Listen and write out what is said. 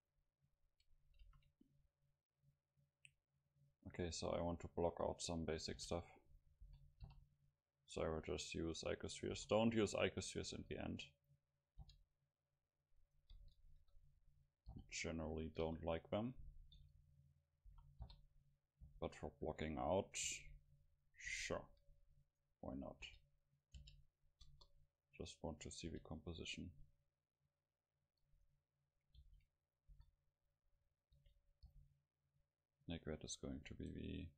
Okay, so I want to block out some basic stuff. So I will just use Icospheres. Don't use Icospheres in the end. Generally don't like them. But for blocking out, sure. Why not? Just want to see the composition. Like that is going to be the